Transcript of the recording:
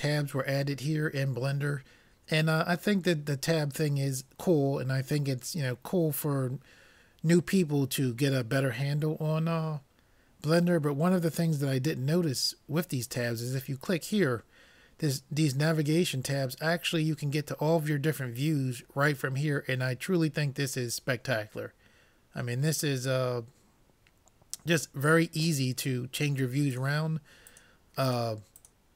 tabs were added here in Blender. And I think that the tab thing is cool, and I think it's, you know, cool for new people to get a better handle on Blender. But one of the things that I didn't notice with these tabs is if you click here, these navigation tabs, actually you can get to all of your different views right from here, and I truly think this is spectacular. I mean, this is just very easy to change your views around.